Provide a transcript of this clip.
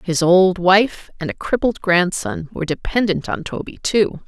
His old wife and a crippled grandson were dependent on Toby, too.